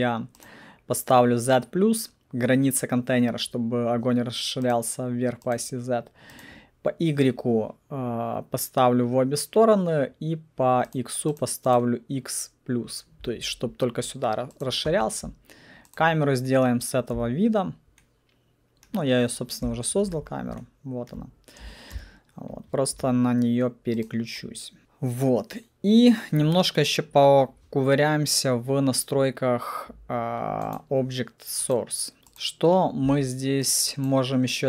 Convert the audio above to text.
Я поставлю Z+, граница контейнера, чтобы огонь расширялся вверх по оси Z. По Y поставлю в обе стороны и по X поставлю X+, то есть чтобы только сюда расширялся. Камеру сделаем с этого вида. Ну, я ее, собственно, уже создал, камеру. Вот она. Вот, просто на нее переключусь. Вот. И немножко еще поковыряемся в настройках Object Source. Что мы здесь можем еще